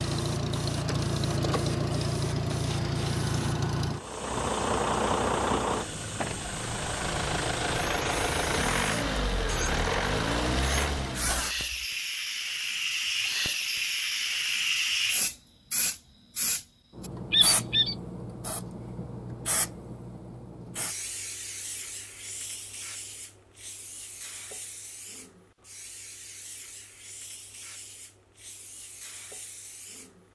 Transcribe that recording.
(no speech)